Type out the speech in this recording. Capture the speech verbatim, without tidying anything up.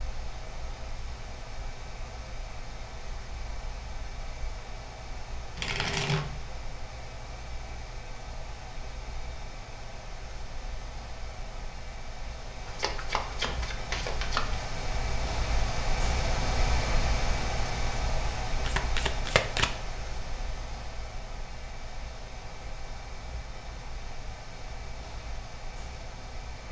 (no speech)